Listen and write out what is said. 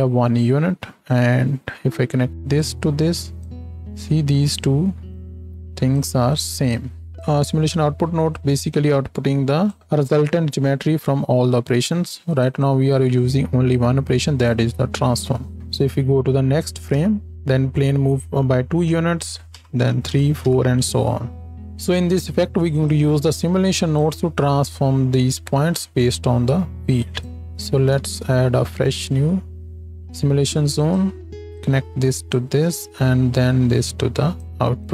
1 unit. And if I connect this to this, see, these two things are same. Simulation output node basically outputting the resultant geometry from all the operations. Right now we are using only one operation, that is the transform. So if we go to the next frame, then plane move by 2 units, then 3, 4 and so on. So in this effect we're going to use the simulation nodes to transform these points based on the field. So let's add a fresh new simulation zone, connect this to this and then this to the output.